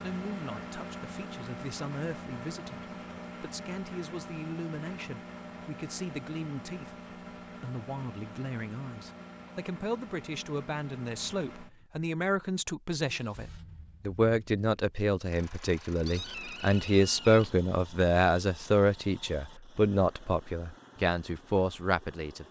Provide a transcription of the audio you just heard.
No moonlight touched the features of this unearthly visitant, but scanty as was the illumination, we could see the gleaming teeth and the wildly glaring eyes. They compelled the British to abandon their sloop, and the Americans took possession of it. The work did not appeal to him particularly, and he is spoken of there as a thorough teacher, but not popular. Began to force rapidly to